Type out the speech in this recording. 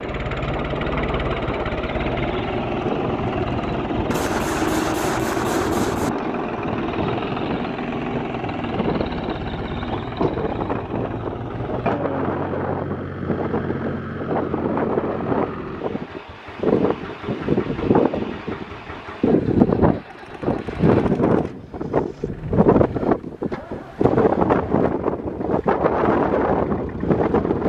(no speech)